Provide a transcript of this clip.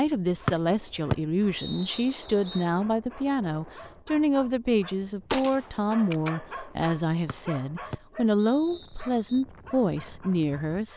In of this celestial illusion, she stood now by the piano, turning over the pages of poor Tom Moore, as I have said, when a low, pleasant voice near her